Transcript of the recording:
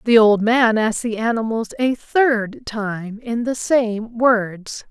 The old man asked the animals a third time in the same words.